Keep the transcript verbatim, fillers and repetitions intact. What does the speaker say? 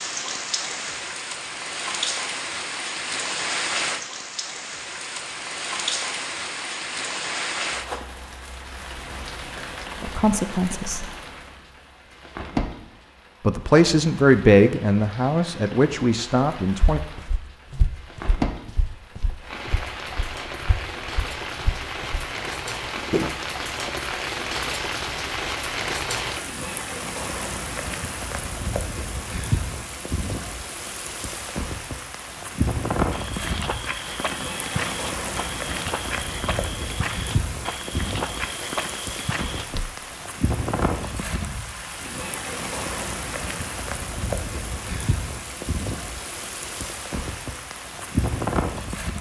Consequences. But the place isn't very big, and the house at which we stopped in twenty...